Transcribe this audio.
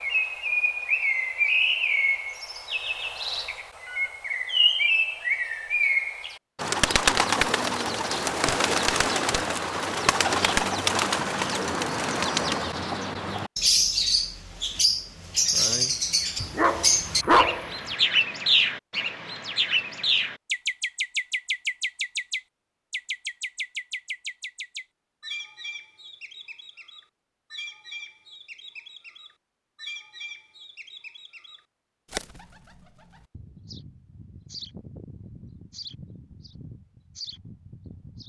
(no speech)